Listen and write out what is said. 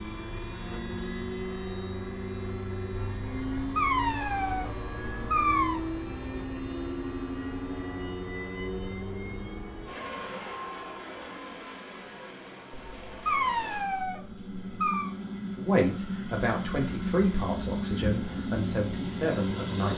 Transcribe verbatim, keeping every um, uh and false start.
Weight about twenty-three parts oxygen and seventy-seven of nitrogen.